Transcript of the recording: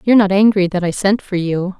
You're not angry that I sent for you.